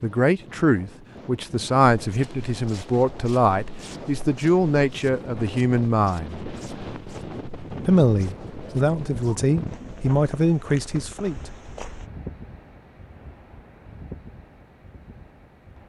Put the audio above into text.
The great truth which the science of hypnotism has brought to light is the dual nature of the human mind. Similarly, without difficulty, he might have increased his fleet.